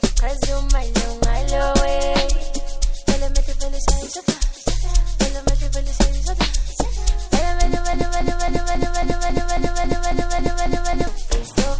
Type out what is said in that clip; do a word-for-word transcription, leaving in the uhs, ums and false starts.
(no speech)